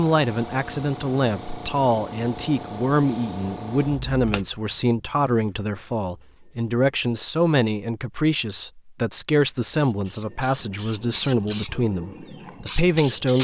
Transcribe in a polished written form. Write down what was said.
light of an accidental lamp, tall, antique, worm-eaten wooden tenements were seen tottering to their fall, in directions so many and capricious that scarce the semblance of a passage was discernible between them. The paving stones